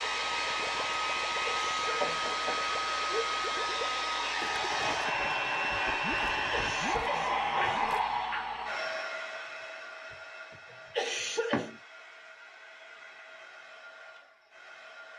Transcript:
(no speech)